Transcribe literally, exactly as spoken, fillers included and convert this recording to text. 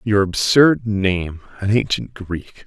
Your absurd name, an ancient Greek,